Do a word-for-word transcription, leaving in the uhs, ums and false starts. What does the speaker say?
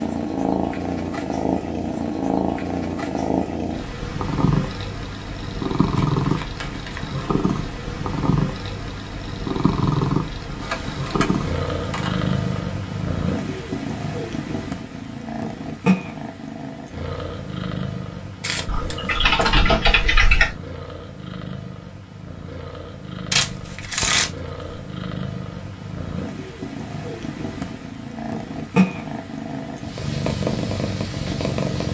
(no speech)